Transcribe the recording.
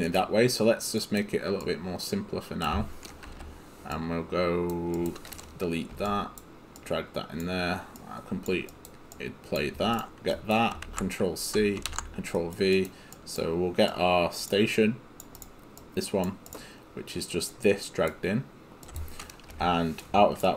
in that way. So let's just make it a little bit more simpler for now. And we'll go delete that, drag that in there, complete play that, get that, Control C, Control V. So we'll get our station, this one, which is just this dragged in, and out of that